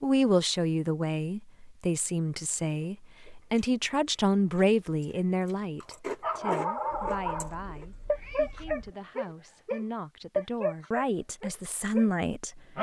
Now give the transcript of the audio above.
"We will show you the way," they seemed to say, and he trudged on bravely in their light, till, by and by, he came to the house and knocked at the door. Bright as the sunlight,